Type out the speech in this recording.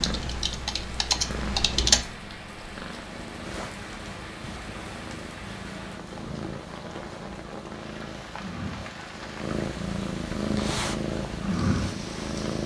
(no speech)